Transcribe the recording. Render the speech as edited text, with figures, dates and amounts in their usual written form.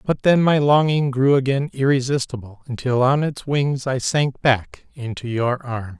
But then my longing grew again irresistible, until on its wings I sank back into your arms.